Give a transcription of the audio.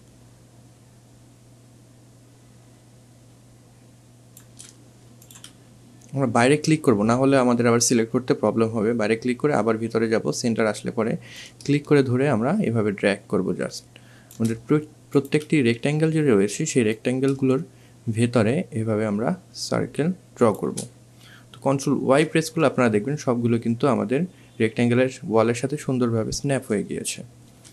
আমরা বাইরে ক্লিক করব, না হলে আমাদের আবার সিলেক্ট করতে প্রবলেম হবে। বাইরে ক্লিক করে আবার ভিতরে যাব, সেন্টার আসলে পরে ক্লিক করে ধরে আমরা এভাবে ড্র্যাগ করব। জাস্ট আমাদের প্রত্যেকটি রেক্ট্যাঙ্গেল যে রয়েছে সেই রেক্ট্যাঙ্গেলগুলোর ভেতরে এভাবে আমরা সার্কেল ড্র করব। তো কন্ট্রোল ওয়াই প্রেস করলে আপনারা দেখবেন সবগুলো কিন্তু আমাদের রেক্ট্যাঙ্গেলের ওয়ালের সাথে সুন্দরভাবে স্ন্যাপ হয়ে গিয়েছে।